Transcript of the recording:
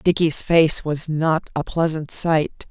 Dickie's face was not a pleasant sight.